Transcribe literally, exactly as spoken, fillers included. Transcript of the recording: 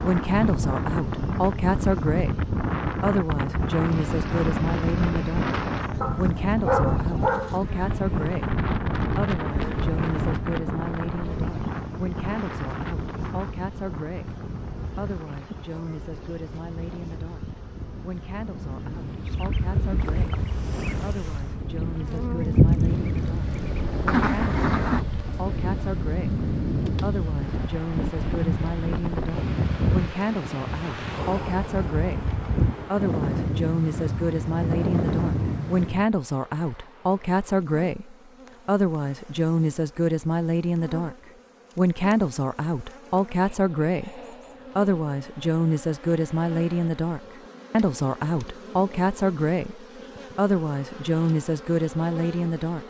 When candles are out, all cats are gray. Otherwise, Joni is as good as my lady in the dark. When candles are out, all cats are gray. Otherwise, Joni is as good as my lady in the dark. When candles are out, all cats are gray. Otherwise, Joan is as good as my lady in the dark. When candles are out, all cats are gray. Otherwise, Joan is as good as my lady in the dark. When candles are out, all cats are gray. Otherwise, Joan is as good as my lady in the dark. When candles are out, all cats are gray. Otherwise, Joan is as good as my lady in the dark. When candles are out, all cats are gray. Otherwise, Joan is as good as my lady in the dark. When candles are out, all cats are gray. Otherwise, Joan is as good as my lady in the dark. Candles are out, all cats are gray. Otherwise, Joan is as good as my lady in the dark.